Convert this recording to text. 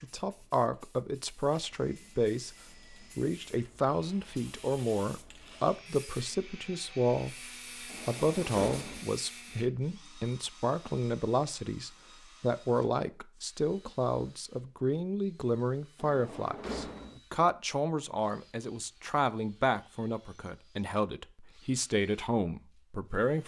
The top arc of its prostrate base reached 1,000 feet or more up the precipitous wall. Above it all was hidden in sparkling nebulosities that were like still clouds of greenly glimmering fireflies. Caught Chalmers' arm as it was traveling back for an uppercut and held it. He stayed at home, preparing